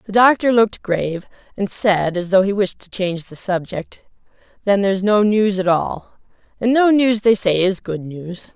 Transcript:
The doctor looked grave and said, as though he wished to change the subject, "Then there's no news at all. And no news, they say, is good news."